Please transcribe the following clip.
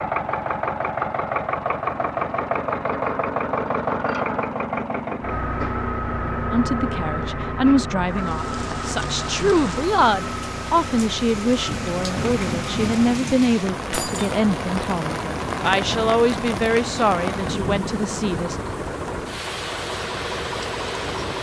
Entered the carriage and was driving off. Such true blood! Often as she had wished for and ordered it, she had never been able to get anything tolerable. I shall always be very sorry that you went to the sea this